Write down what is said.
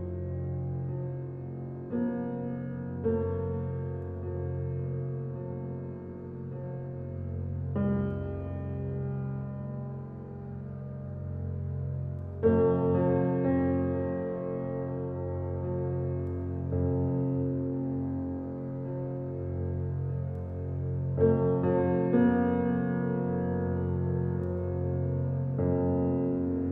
(no speech)